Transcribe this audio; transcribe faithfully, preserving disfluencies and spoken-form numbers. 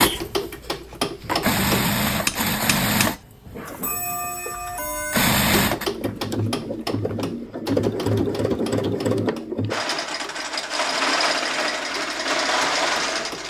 (no speech)